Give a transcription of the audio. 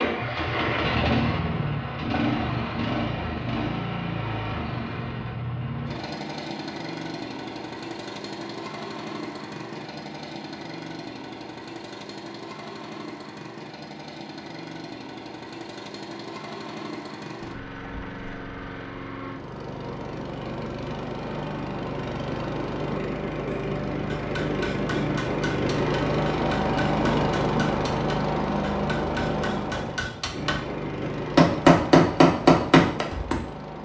(no speech)